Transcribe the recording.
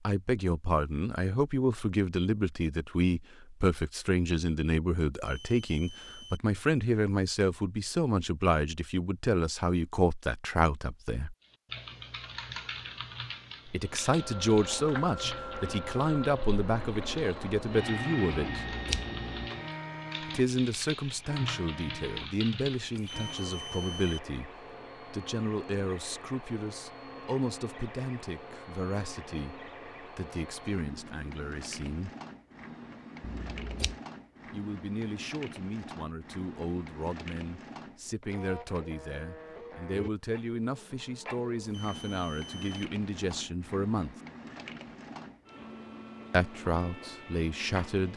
I beg your pardon. I hope you will forgive the liberty that we, perfect strangers in the neighborhood, are taking, but my friend here and myself would be so much obliged if you would tell us how you caught that trout up there. It excited George so much that he climbed up on the back of a chair to get a better view of it. 'Tis in the circumstantial detail, the embellishing touches of probability, the general air of scrupulous, almost of pedantic veracity, that the experienced angler is seen. You will be nearly sure to meet one or two old rodmen sipping their toddy there, and they will tell you enough fishy stories in half an hour to give you indigestion for a month. That trout lay shattered